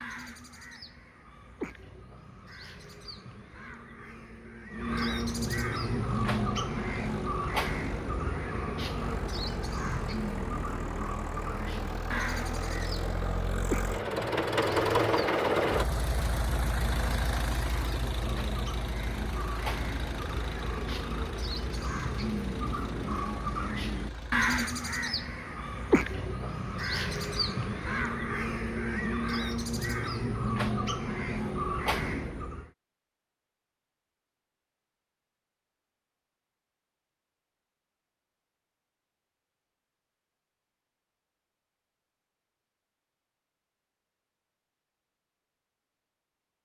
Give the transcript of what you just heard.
(no speech)